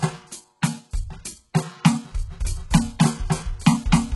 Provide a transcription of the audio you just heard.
(no speech)